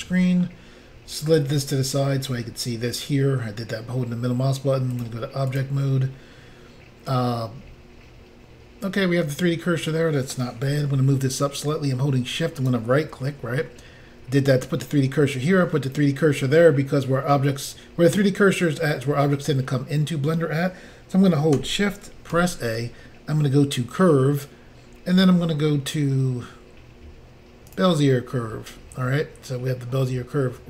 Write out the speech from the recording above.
screen. Slid this to the side so I could see this here. I did that by holding the middle mouse button. I'm going to go to object mode. Okay, we have the 3D cursor there. That's not bad. I'm going to move this up slightly. I'm holding shift. I'm going to right click, right? Did that to put the 3D cursor here. I put the 3D cursor there because where the 3D cursor is at is where objects tend to come into Blender at. So I'm going to hold shift, press A. I'm going to go to curve, and then I'm going to go to Bezier curve. All right, so we have the Bezier curve